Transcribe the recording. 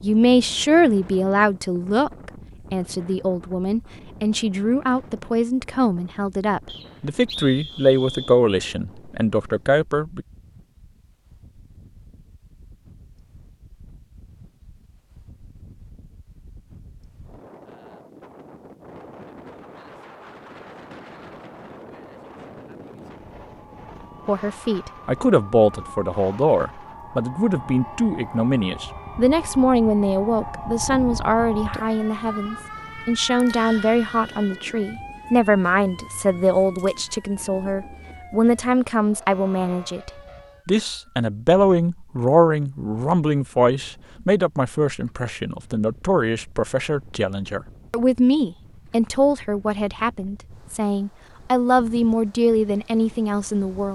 "You may surely be allowed to look," answered the old woman, and she drew out the poisoned comb and held it up. The victory lay with the coalition, and Dr. Kuiper for her feet. I could have bolted for the hall door, but it would have been too ignominious. The next morning when they awoke, the sun was already high in the heavens, and shone down very hot on the tree. "Never mind," said the old witch to console her. "When the time comes, I will manage it." This and a bellowing, roaring, rumbling voice made up my first impression of the notorious Professor Challenger. With me, and told her what had happened, saying, "I love thee more dearly than anything else in the world."